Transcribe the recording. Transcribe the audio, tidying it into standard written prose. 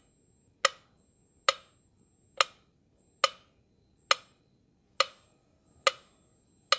(no speech)